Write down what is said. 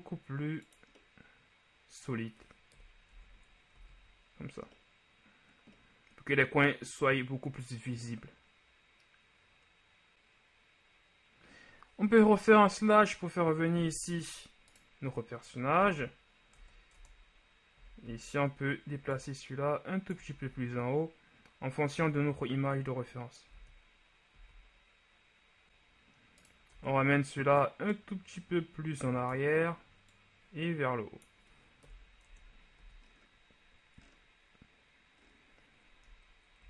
beaucoup plus solide. Comme ça. Pour que les coins soient beaucoup plus visibles. On peut refaire un slash pour faire revenir ici notre personnage. Ici, on peut déplacer celui-là un tout petit peu plus en haut en fonction de notre image de référence. On ramène celui-là un tout petit peu plus en arrière et vers le haut.